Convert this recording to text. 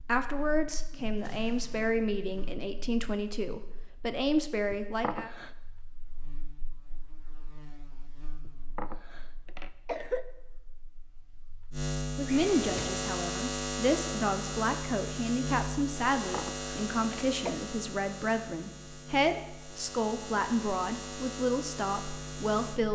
Afterwards came the Amesbury Meeting in 1822, but Amesbury, like with many judges, however, this dog's black coat handicaps him sadly in competition with his red brethren. Head, skull flat and broad, with little stop, well filled